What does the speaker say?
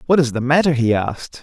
"What is the matter?" he asked.